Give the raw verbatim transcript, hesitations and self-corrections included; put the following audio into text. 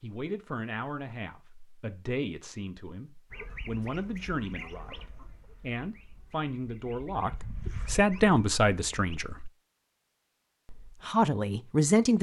He waited for an hour and a half, a day it seemed to him, when one of the journeymen arrived, and, finding the door locked, sat down beside the stranger. Haughtily, resenting